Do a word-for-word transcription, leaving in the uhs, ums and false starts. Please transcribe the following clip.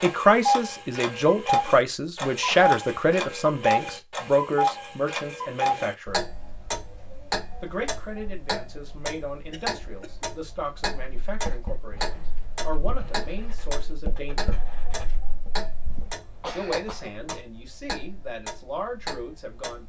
A crisis is a jolt to prices which shatters the credit of some banks, brokers, merchants, and manufacturers. The great credit advances made on industrials, the stocks of manufacturing corporations, are one of the main sources of danger. You weigh the sand and you see that its large roots have gone